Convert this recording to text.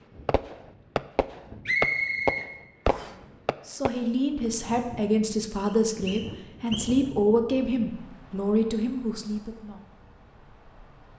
So he leaned his head against his father's grave, and sleep overcame him. Glory to him who sleepeth not.